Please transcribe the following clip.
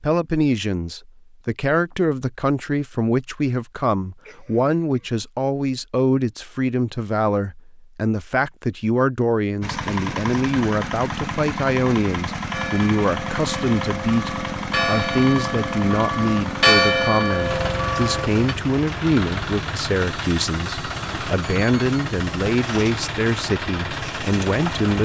Peloponnesians, the character of the country from which we have come, one which has always owed its freedom to valor, and the fact that you are Dorians, and the enemy you are about to fight Ionians, whom you are accustomed to beat, are things that do not need further comment. This came to an agreement with the Syracusans, abandoned and laid waste their city, and went in